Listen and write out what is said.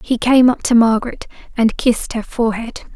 He came up to Margaret and kissed her forehead.